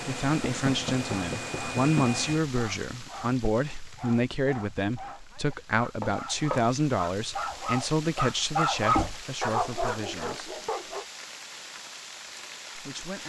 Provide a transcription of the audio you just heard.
They found a French gentleman, one Monsieur Berger, on board, whom they carried with them, took out about $2,000, and sold the catch to the chef ashore for provisions, which went